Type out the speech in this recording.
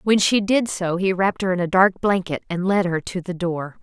When she did so, he wrapped her in a dark blanket and led her to the door.